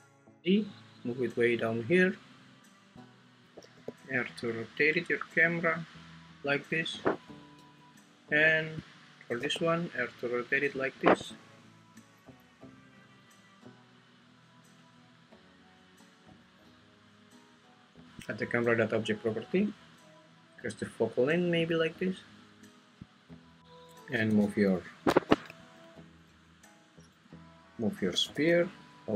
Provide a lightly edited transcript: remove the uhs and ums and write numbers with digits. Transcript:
Move it way down here. You have to rotate it, your camera like this, and for this one you have to rotate it like this. At the camera.object property, press the focal length maybe like this, and move your sphere